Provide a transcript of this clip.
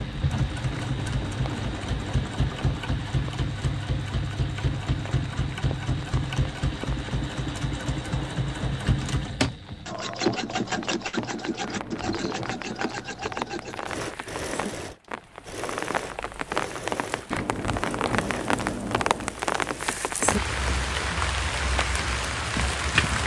(no speech)